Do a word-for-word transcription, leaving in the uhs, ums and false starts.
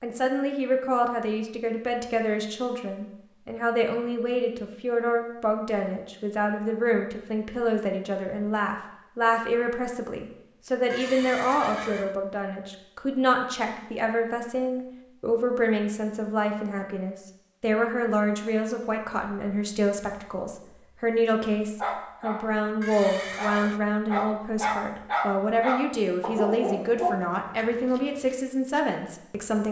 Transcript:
And suddenly he recalled how they used to go to bed together as children, and how they only waited till Fyodor Bogdanitch was out of the room to fling pillows at each other and laugh, laugh irrepressibly, so that even their awe of Fyodor Bogdanitch could not check the effervescing, overbrimming sense of life and happiness. There were her large reels of white cotton and her steel spectacles, her needle case, her brown wool wound round an old postcard. "Well, whatever you do, if he's a lazy good-for-naught, everything will be at sixes and sevens," like something